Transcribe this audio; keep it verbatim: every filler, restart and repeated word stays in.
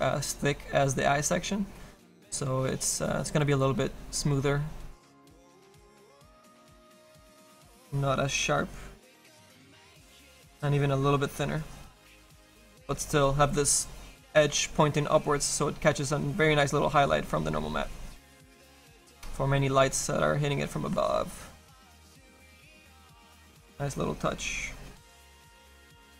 as thick as the eye section, so it's uh, it's gonna be a little bit smoother, not as sharp, and even a little bit thinner, but still have this edge pointing upwards, so it catches a very nice little highlight from the normal matte for any lights that are hitting it from above. Nice little touch.